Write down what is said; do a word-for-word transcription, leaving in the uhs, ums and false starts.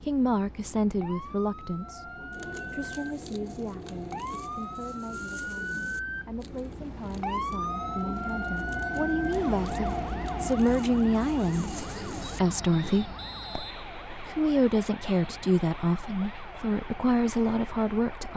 King Mark assented with reluctance. Tristram received the accolade which conferred knighthood upon him, and the place and time were assigned for the encounter. "What do you mean by sub- submerging the island?" asked Dorothy. "Coo ee oh doesn't care to do that often, for it requires a lot of hard work to